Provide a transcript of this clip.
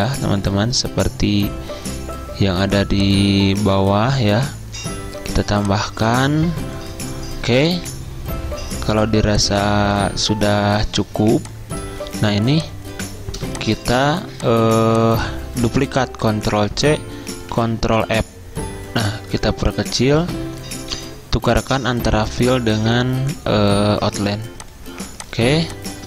teman-teman, seperti yang ada di bawah ya. Kita tambahkan. Oke. Kalau dirasa sudah cukup, nah ini kita duplikat, Ctrl C, Ctrl F. Nah, kita perkecil, tukarkan antara fill dengan outline. Oke.